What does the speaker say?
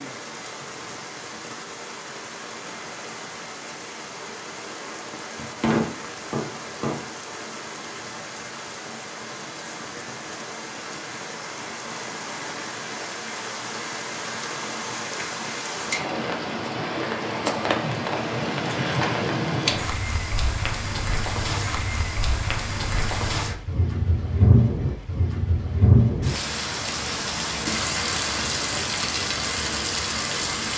(no speech)